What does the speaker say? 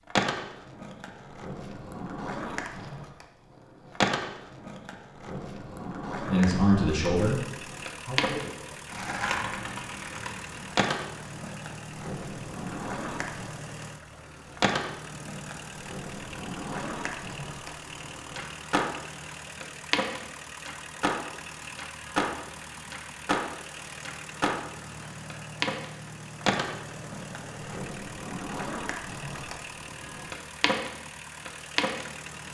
And his arm to the shoulder. Okay.